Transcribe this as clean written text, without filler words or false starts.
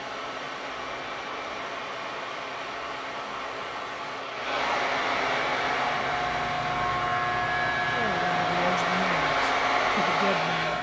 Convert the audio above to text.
Oh, one of the old names for the dead man.